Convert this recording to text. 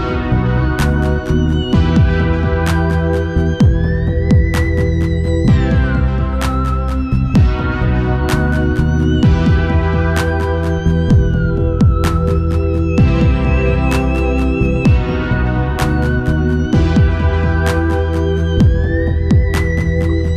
(no speech)